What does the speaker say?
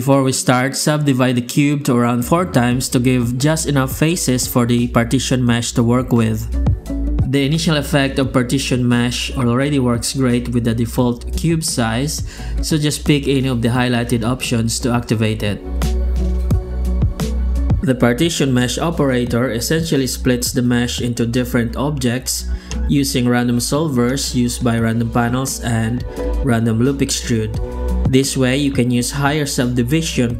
Before we start, subdivide the cube to around 4 times to give just enough faces for the partition mesh to work with. The initial effect of partition mesh already works great with the default cube size, so just pick any of the highlighted options to activate it. The partition mesh operator essentially splits the mesh into different objects using random solvers used by Random Panels and Random Loop Extrude. This way, you can use higher subdivision